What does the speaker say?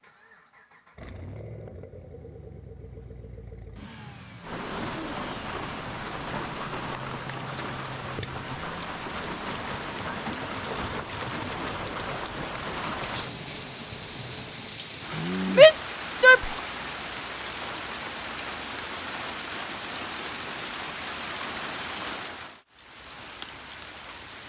(no speech)